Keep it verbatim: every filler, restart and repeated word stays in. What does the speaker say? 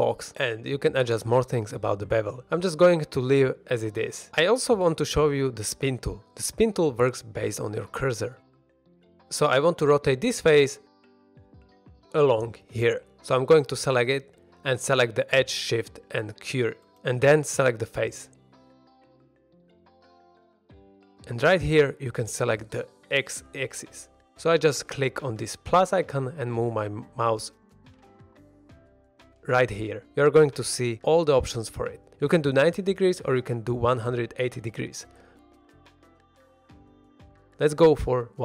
box, and you can adjust more things about the bevel. I'm just going to leave as it is. I also want to show you the spin tool. The spin tool works based on your cursor. So I want to rotate this face along here. So I'm going to select it and select the edge, shift and cure, and then select the face. And right here you can select the X-axis. So I just click on this plus icon and move my mouse right here. You're going to see all the options for it. You can do ninety degrees or you can do one hundred eighty degrees. Let's go for